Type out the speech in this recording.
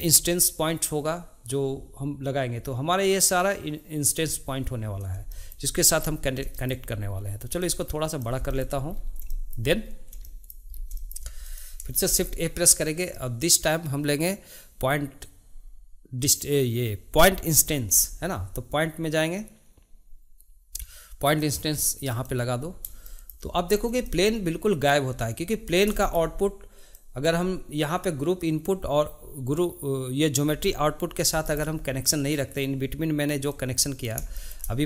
Instance point होगा जो हम लगाएंगे, तो हमारा ये सारा इंस्टेंस पॉइंट होने वाला है जिसके साथ हम कनेक्ट करने वाले हैं। तो चलो इसको थोड़ा सा बड़ा कर लेता हूँ, देन फिर से शिफ्ट ए प्रेस करेंगे और दिस टाइम हम लेंगे पॉइंट इंस्टेंस है ना। तो पॉइंट में जाएंगे, पॉइंट इंस्टेंस यहाँ पे लगा दो, तो आप देखोगे प्लेन बिल्कुल गायब होता है, क्योंकि प्लेन का आउटपुट अगर हम यहाँ पे ग्रुप इनपुट और ये ज्योमेट्री आउटपुट के साथ अगर हम कनेक्शन नहीं रखते, इन बिटवीन मैंने जो कनेक्शन किया, अभी